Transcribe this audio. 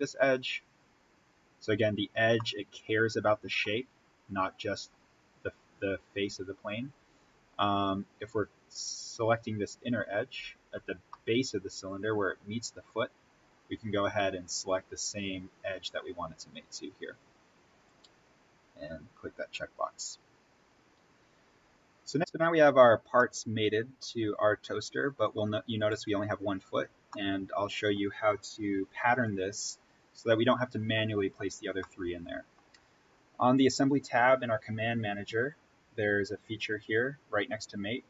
this edge. So again, the edge, it cares about the shape, not just the face of the plane. If we're selecting this inner edge at the base of the cylinder where it meets the foot, we can go ahead and select the same edge that we want it to mate to here. And click that checkbox. So now we have our parts mated to our toaster, but you notice we only have one foot, and I'll show you how to pattern this so that we don't have to manually place the other 3 in there. On the assembly tab in our command manager, there's a feature here right next to mate